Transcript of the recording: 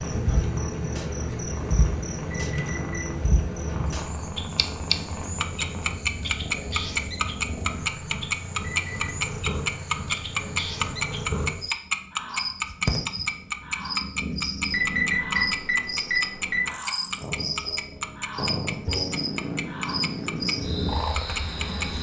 (no speech)